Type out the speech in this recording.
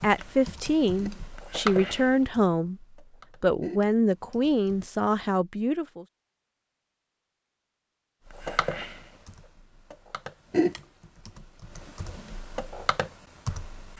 At 15 she returned home, but when the Queen saw how beautiful